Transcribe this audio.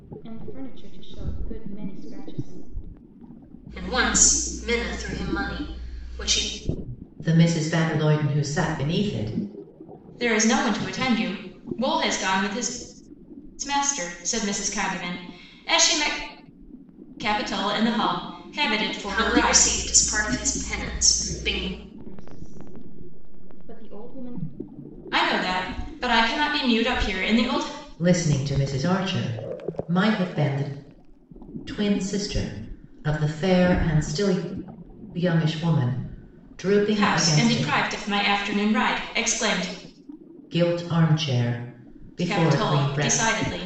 and the furniture to show a good many scratches in it. And once, Minna threw him money, which he... The Mrs. Van der Luyden who sat beneath it. There is no one to attend you. Wool has gone with his master, said Mrs. Coggavan, as she met Capitola in the hall, habited for her ride. Received as part of his penance, being... But the old woman... I know that, but I cannot be mute up here in the old... Listening to Mrs. Archer might have been the twin sister of the fair and still youngish woman drooping house and deprived of my afternoon ride, exclaimed, gilt armchair before Capitola, decidedly.